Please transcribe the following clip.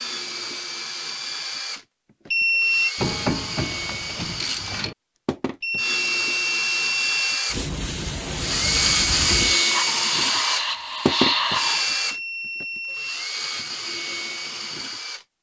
(no speech)